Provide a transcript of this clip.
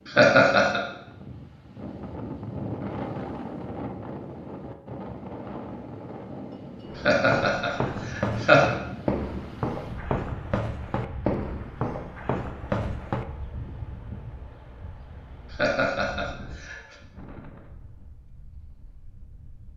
(no speech)